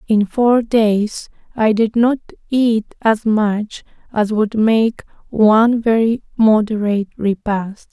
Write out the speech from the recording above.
In 4 days, I did not eat as much as would make one very moderate repast.